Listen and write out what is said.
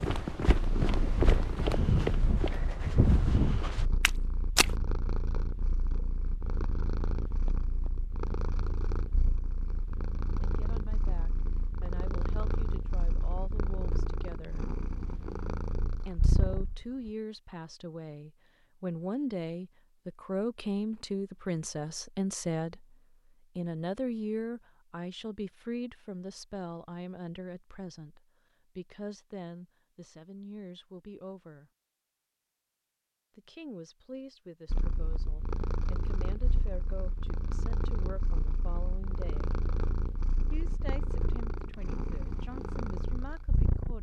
And so 2 years passed away, when one day the crow came to the princess and said, "In another year I shall be freed from the spell I am under at present, because then the 7 years will be over." The king was pleased with this proposal, and commanded Ferko to set to work on the following day. Tuesday, September the 23rd, Johnson was remarkably